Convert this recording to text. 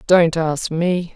Don't ask me.